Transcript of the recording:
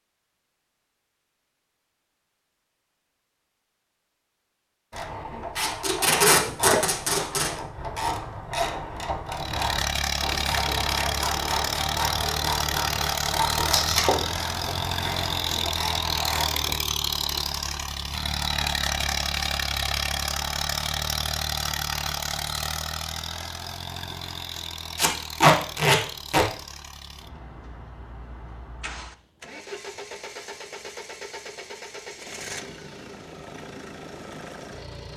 (no speech)